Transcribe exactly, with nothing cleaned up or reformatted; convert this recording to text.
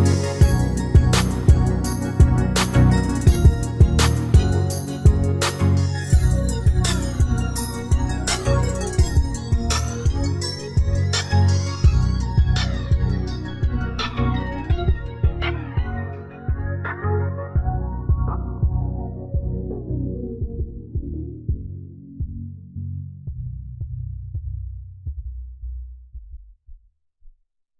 (no speech)